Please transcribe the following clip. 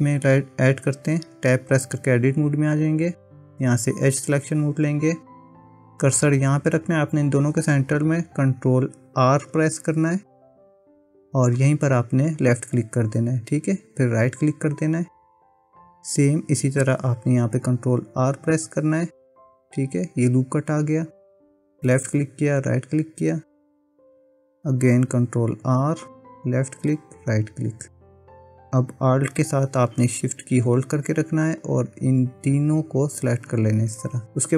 में ऐड करते हैं। टैब प्रेस करके एडिट मोड में आ जाएंगे, यहाँ से एज सिलेक्शन मोड लेंगे, कर्सर यहाँ पे रखना है आपने इन दोनों के सेंटर में, कंट्रोल R प्रेस करना है और यहीं पर आपने लेफ़्ट क्लिक कर देना है, ठीक है। फिर राइट क्लिक कर देना है, सेम इसी तरह आपने यहाँ पे कंट्रोल R प्रेस करना है, ठीक है। ये लूप कट आ गया, लेफ़्ट क्लिक किया, राइट क्लिक किया, again control R, left click, right click. अब आल्ट के साथ आपने शिफ्ट की होल्ड करके रखना है और इन तीनों को सिलेक्ट कर लेना है इस तरह। उसके